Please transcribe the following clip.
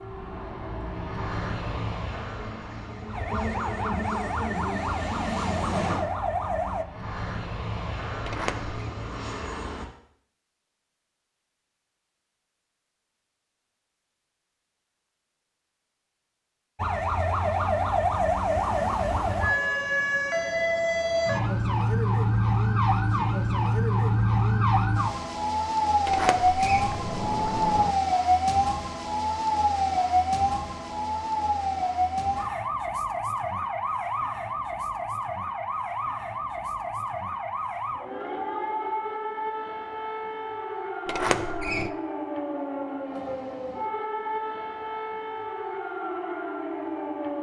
(no speech)